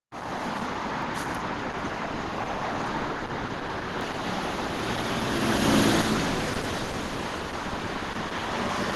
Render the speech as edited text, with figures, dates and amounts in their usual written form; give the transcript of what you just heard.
(no speech)